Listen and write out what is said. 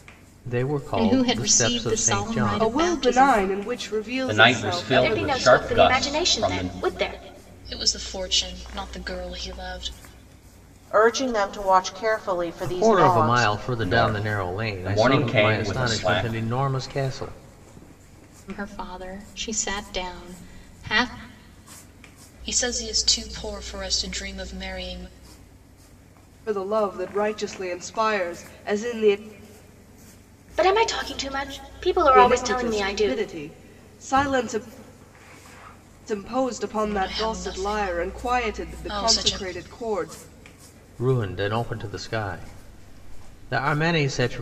They were called the Steps of St. John. A world benign in which reveals itself. The night was filled with sharp gusts imagination then, would there? It was the fortune, not the girl he loved. Urging them to watch carefully for these dogs. A quarter of a mile further down the narrow lane, I saw to my astonishment an enormous castle. From her father, she sat down, He says he is too poor for us to dream of marrying. For the love that righteously inspires, as in the... But am I talking too much? People are always telling me I do. Silence imposed upon that dulcet lyre and quieted the consecrated chords. Ruined and open to the sky. There are many such